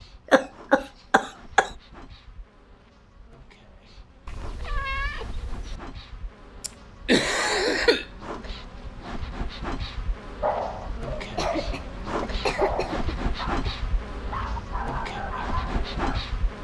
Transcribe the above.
(no speech)